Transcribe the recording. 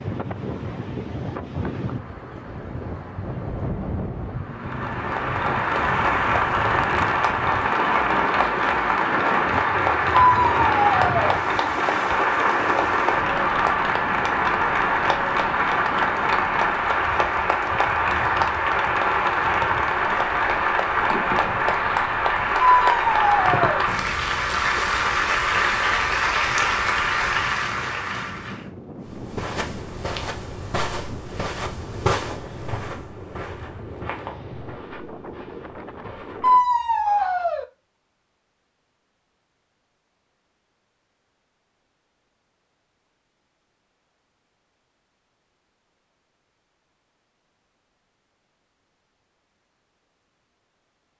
(no speech)